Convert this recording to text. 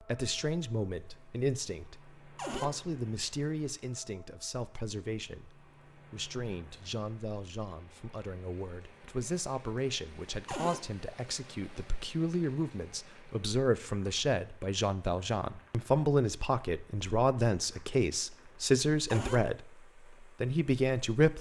At this strange moment, an instinct, possibly the mysterious instinct of self-preservation, restrained Jean Valjean from uttering a word. It was this operation which had caused him to execute the peculiar movements observed from the shed by Jean Valjean, fumble in his pocket and draw thence a case, scissors, and thread. Then he began to rip